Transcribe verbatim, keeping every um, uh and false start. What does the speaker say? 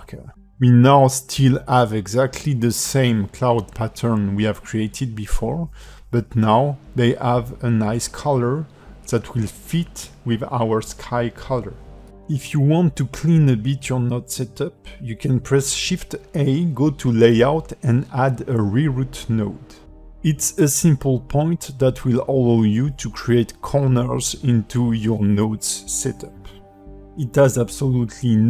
Okay. We now still have exactly the same cloud pattern we have created before, but now they have a nice color that will fit with our sky color. If you want to clean a bit your node setup, you can press Shift A, go to Layout and add a reroute node. It's a simple point that will allow you to create corners into your node's setup. It has absolutely